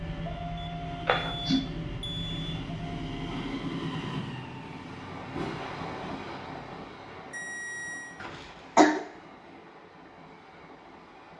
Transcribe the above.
(no speech)